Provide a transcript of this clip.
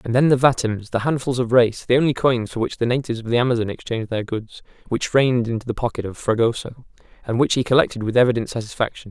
And then the vatams, the handfuls of reis, the only coins for which the natives of the Amazon exchanged their goods, which rained into the pocket of Fragoso, and which he collected with evident satisfaction.